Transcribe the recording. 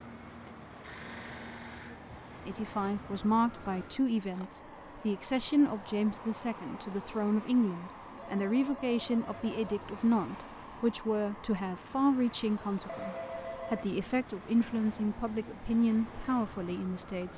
1885 was marked by two events: the accession of James II to the throne of England and the revocation of the Edict of Nantes, which were to have far-reaching consequences, had the effect of influencing public opinion powerfully in the States